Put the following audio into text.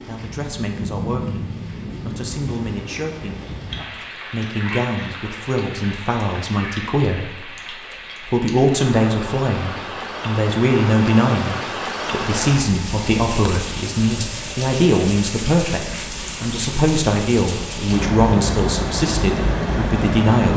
Now the dressmakers are working, not a single minute shirking, making gowns with frills and fal lals mighty queer. For the autumn days are flying, and there's really no denying that the season of the opera is near. The ideal means the perfect, and a supposed ideal in which wrong still subsisted would be the denial